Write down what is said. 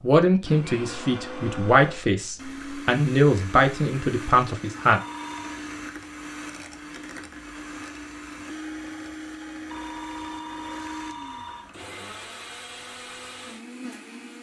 Warden came to his feet with white face and nails biting into the palms of his hand.